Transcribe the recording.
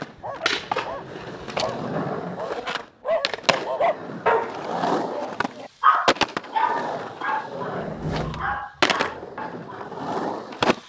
(no speech)